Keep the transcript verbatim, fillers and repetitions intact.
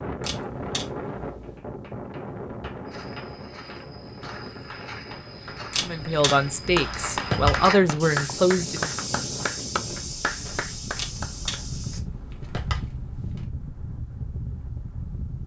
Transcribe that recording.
Some impaled on stakes, while others were enclosed in